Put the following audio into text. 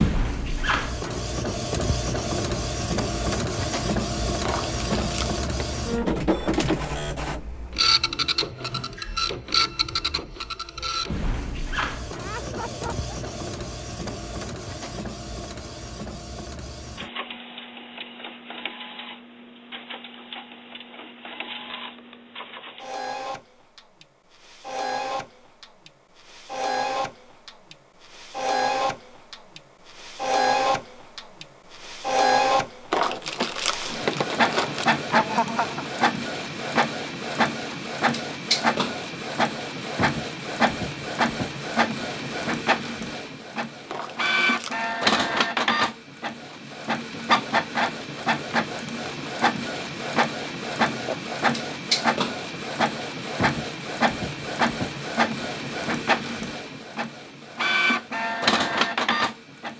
(no speech)